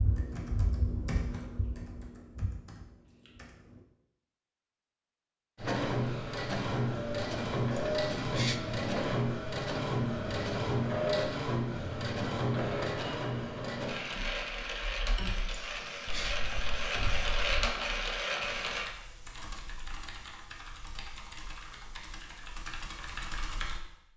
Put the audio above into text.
(no speech)